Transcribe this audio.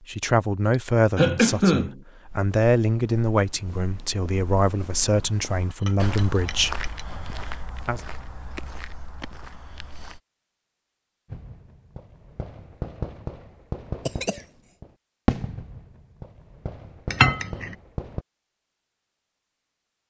She travelled no further than Sutton, and there lingered in the waiting room till the arrival of a certain train from London Bridge.